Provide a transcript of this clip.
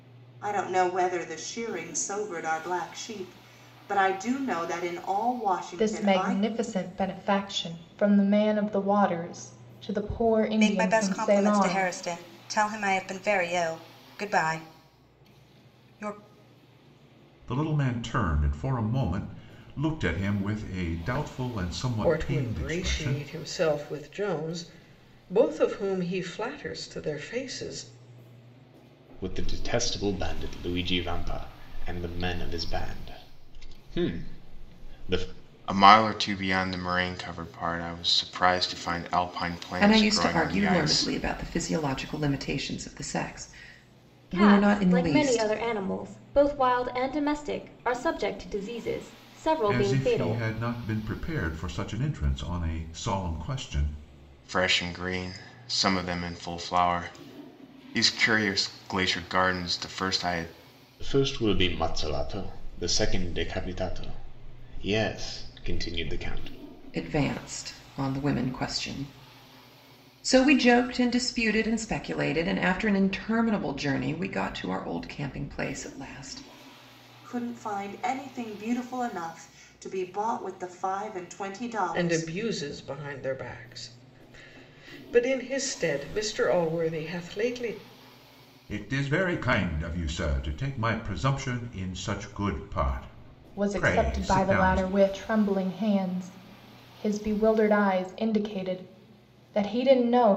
I don't know whether the shearing sobered our black sheep, but I do know that in all Washington this magnificent benefaction from the man of the waters to the poor Indian Make my best compliments to Harriston. Tell him I have been very ill. Goodbye. The little man turned and for a moment looked at him with a doubtful and somewhat pained expression. Or to ingratiate himself with Jones, both of whom he flatters to their faces. With the detestable bandit Luigi Vampa and the men of his band. A mile or two beyond the moraine-covered part, I was surprised to find alpine plants growing on the ice. And I used to argue learnedly about the physiological limitations of the sex. Cats, we were not in the least. Like many other animals, both wild and domestic, are subject to diseases, several being fatal. As if he had not been prepared for such an entrance on a solemn question. Fresh and green, some of them in full flower. These curious glacier gardens, the first will be Mazzolato, the second Decapitato. Yes, continued the Count. Advanced on the women question. So we joked and disputed and speculated, and after an interminable journey, we got to our old camping place at last. Couldn't find anything beautiful enough to be bought with the $5 and $20. And abuses behind their backs. But in his stead, Mr. Allworthy hath lately... It is very kind of you, sir, to take my presumption in such good part. Was accepted by the latter with trembling hands. His bewildered eyes indicated that he didn't know